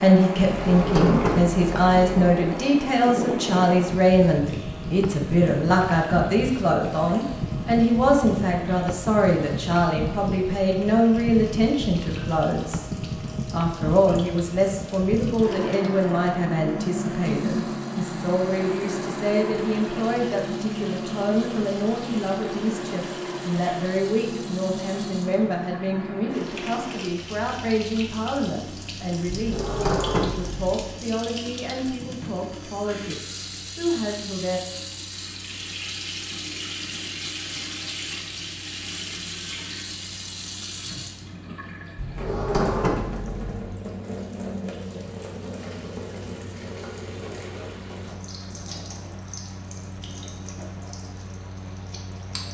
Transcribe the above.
And he kept thinking, as his eyes noted details of Charlie's raiment, "It's a bit of luck I've got these clothes on." And he was in fact rather sorry that Charlie probably paid no real attention to clothes. After all, he was less formidable than Edwin might have anticipated. Mrs. Orgreave used to say that he employed that particular tone from a naughty love of mischief. And that very week a Northampton member had been committed to custody for outraging Parliament and released. People talked theology and people talked politics. Who had till then...